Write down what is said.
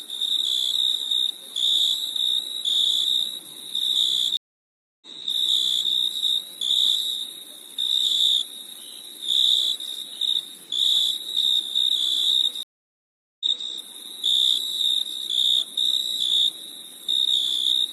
(no speech)